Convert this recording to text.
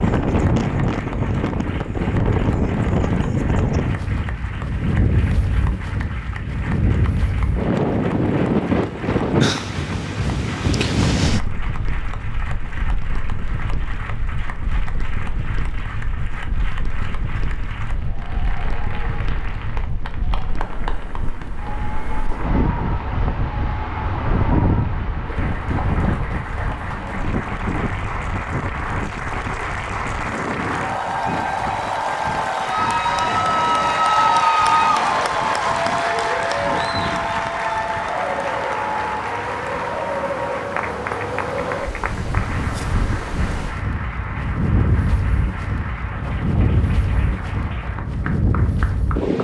(no speech)